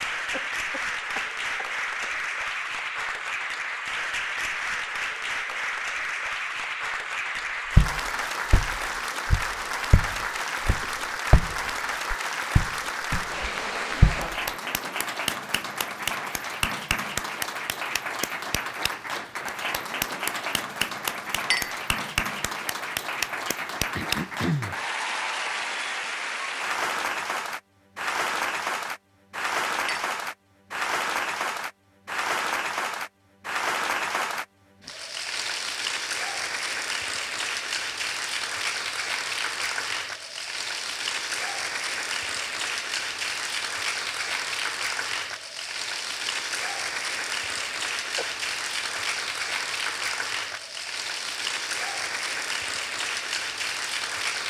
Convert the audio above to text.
(no speech)